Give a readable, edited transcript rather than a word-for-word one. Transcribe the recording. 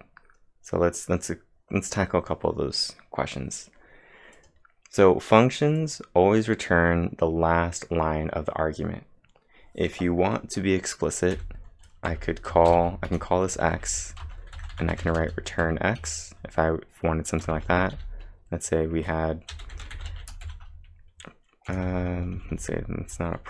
So let's tackle a couple of those questions. So functions always return the last line of the argument. If you want to be explicit, I can call this x, and I can write return x if I wanted something like that. Let's say we had, let's say it's not a